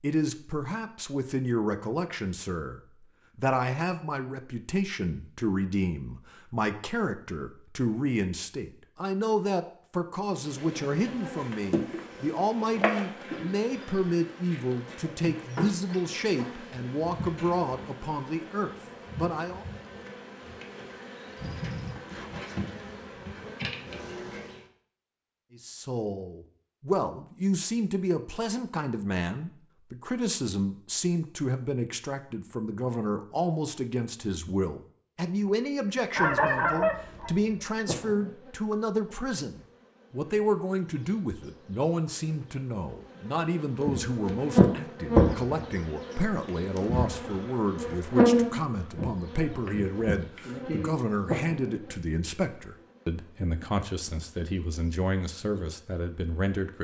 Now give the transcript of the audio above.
"It is perhaps within your recollection, sir, that I have my reputation to redeem, my character to reinstate. I know that, for causes which are hidden from me, the Almighty may permit evil to take visible shape and walk abroad upon the earth. But soul. Well, you seem to be a pleasant kind of man." The criticism seemed to have been extracted from the governor almost against his will. "Have you any objections, Michael, to being transferred to another prison?" What they were going to do with it, no one seemed to know. Not even those who were most active in collecting were apparently at a loss for words with which to comment upon the paper he had read. The governor handed it to the inspector. In the consciousness that he was enjoying a service that had been rendered